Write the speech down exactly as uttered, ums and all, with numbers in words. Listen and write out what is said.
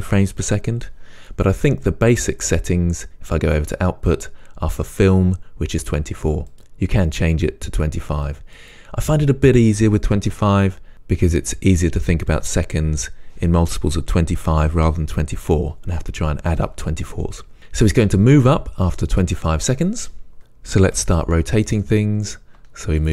frames per second, but I think the basic settings, if I go over to output, are for film, which is twenty-four. You can change it to twenty-five. I find it a bit easier with twenty-five because it's easier to think about seconds in multiples of twenty-five rather than twenty-four, and I have to try and add up twenty-fours. So it's going to move up after twenty-five seconds. So let's start rotating things. So we move